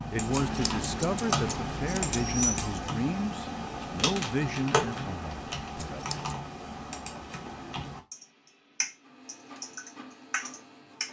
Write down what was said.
It was to discover that the fair vision of his dreams, no vision at all could undo.